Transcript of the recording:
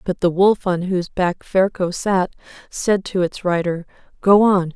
But the wolf on whose back Ferko sat said to its rider, "Go on,